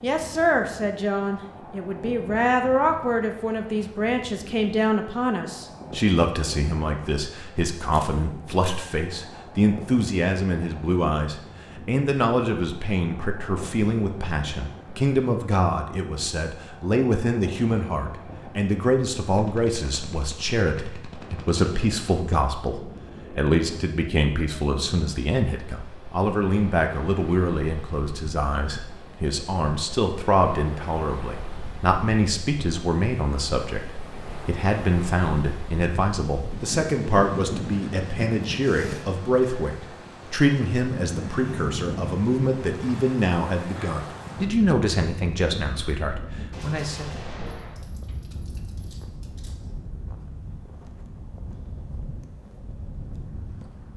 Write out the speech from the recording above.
"Yes, sir," said John. "It would be rather awkward if one of these branches came down upon us." She loved to see him like this, his confident, flushed face, the enthusiasm in his blue eyes, and the knowledge of his pain pricked her feeling with passion. Kingdom of God, it was said, lay within the human heart, and the greatest of all graces was charity. It was a peaceful gospel. At least it became peaceful as soon as the end had come. Oliver leaned back a little wearily and closed his eyes. His arms still throbbed intolerably. Not many speeches were made on the subject. It had been found inadvisable. The second part was to be a panegyric of Braithwaite, treating him as the precursor of a movement that even now had begun. "Did you notice anything just now, sweetheart, when I said..."